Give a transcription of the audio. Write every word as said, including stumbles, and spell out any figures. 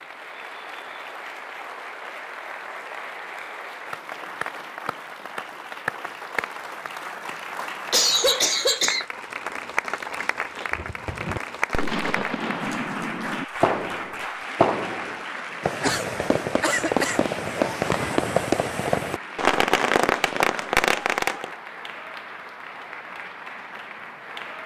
(no speech)